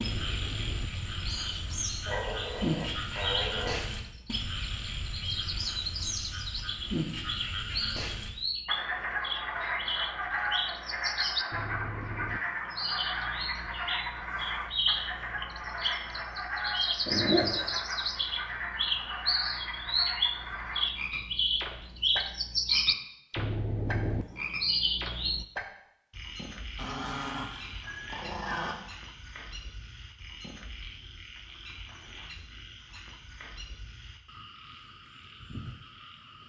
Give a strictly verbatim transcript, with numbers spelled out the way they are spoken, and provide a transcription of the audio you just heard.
Mm. Mm.